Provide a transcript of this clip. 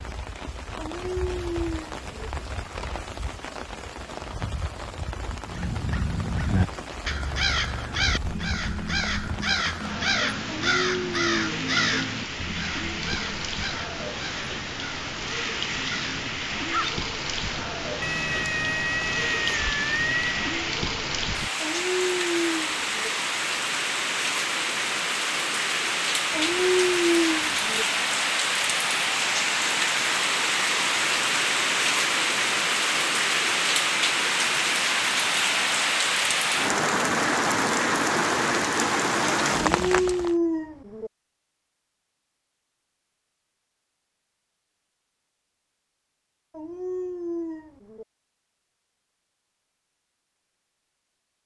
(no speech)